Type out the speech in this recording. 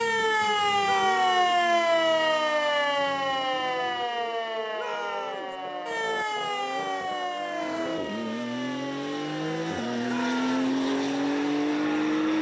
(no speech)